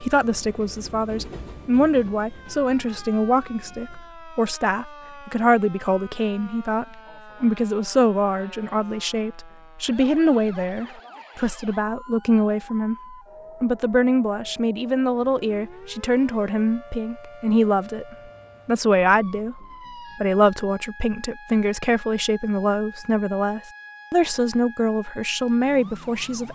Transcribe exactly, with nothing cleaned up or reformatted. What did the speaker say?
He thought the stick was his father's, and wondered why so interesting a walking stick, or staff, it could hardly be called a cane, he thought, and because it was so large and oddly shaped, should be hidden away there, twisted about, looking away from him. But the burning blush made even the little ear she turned toward him pink, and he loved it. That's the way I'd do. But he loved to watch her pink-tipped fingers carefully shaping the loaves, nevertheless. Mother says no girl of hers shall marry before she's of